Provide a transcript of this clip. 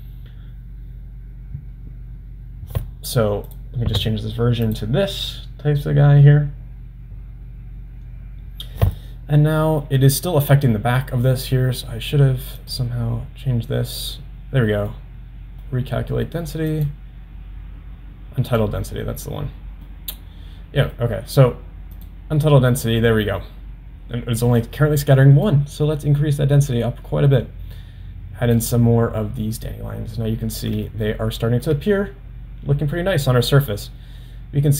So let me just change this version to this type of guy here. And now it is still affecting the back of this here, so I should have somehow changed this. There we go. Recalculate density. Untitled density, that's the one. Yeah, okay, so untitled density, there we go. And it's only currently scattering 1, so let's increase that density up quite a bit. Add in some more of these dandelions. Now you can see they are starting to appear, looking pretty nice on our surface. We can